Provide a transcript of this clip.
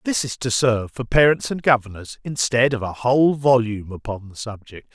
This is to serve for parents and governors instead of a whole volume upon the subject.